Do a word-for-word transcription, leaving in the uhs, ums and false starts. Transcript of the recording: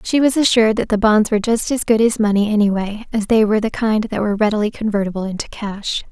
She was assured that the bonds were just as good as money anyway, as they were the kind that were readily convertible into cash.